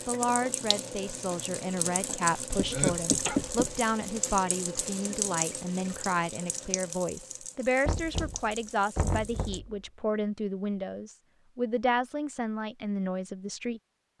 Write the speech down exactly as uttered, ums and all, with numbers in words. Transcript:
The large, red-faced soldier in a red cap pushed toward him, looked down at his body with seeming delight, and then cried in a clear voice. The barristers were quite exhausted by the heat which poured in through the windows, with the dazzling sunlight and the noise of the street.